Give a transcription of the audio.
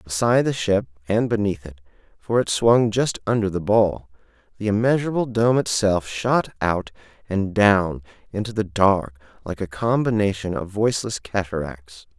beside the ship and beneath it, for it swung just under the ball. The immeasurable dome itself shot out and down into the dark like a combination of voiceless cataracts.